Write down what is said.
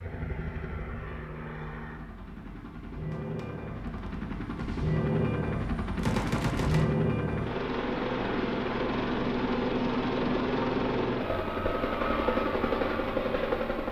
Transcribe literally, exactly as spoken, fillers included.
(no speech)